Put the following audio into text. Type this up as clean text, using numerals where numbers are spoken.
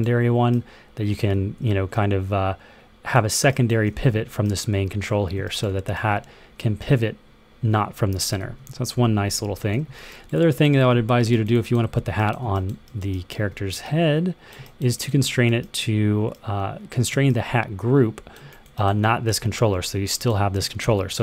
secondary one that you can, kind of have a secondary pivot from this main control here so that the hat can pivot not from the center. So that's one nice little thing. The other thing that I would advise you to do if you want to put the hat on the character's head is to constrain it to constrain the hat group, not this controller. So you still have this controller. So